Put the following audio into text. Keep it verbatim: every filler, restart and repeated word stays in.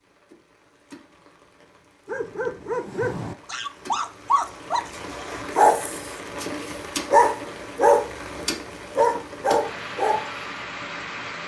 (no speech)